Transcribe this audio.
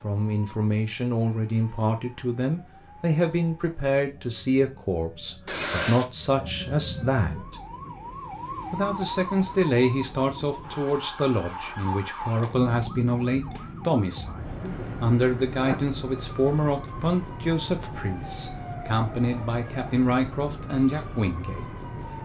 From information already imparted to them, they have been prepared to see a corpse, but not such as that. Without a second's delay, he starts off towards the lodge in which Coracle has been of late domiciled, under the guidance of its former occupant, Joseph Preece, accompanied by Captain Rycroft and Jack Wingate.